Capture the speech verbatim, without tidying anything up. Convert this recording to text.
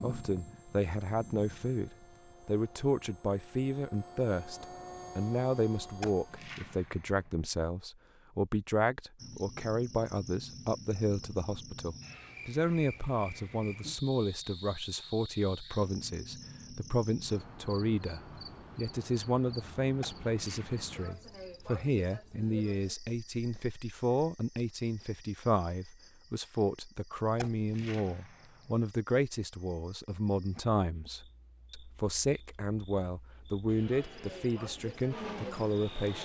Often they had had no food. They were tortured by fever and thirst, and now they must walk, if they could drag themselves, or be dragged or carried by others up the hill to the hospital. It is only a part of one of the smallest of Russia's forty-odd provinces, the province of Taurida. Yet it is one of the famous places of history, for here, in the years eighteen fifty-four and eighteen fifty-five, was fought the Crimean War, one of the greatest wars of modern times. For sick and well, the wounded, the fever-stricken, the cholera patients,